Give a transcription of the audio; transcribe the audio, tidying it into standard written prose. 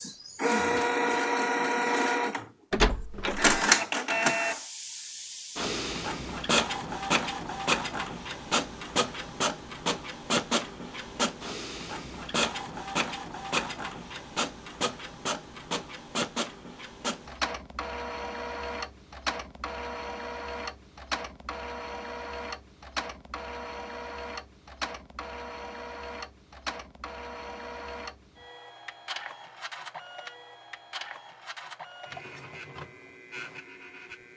(no speech)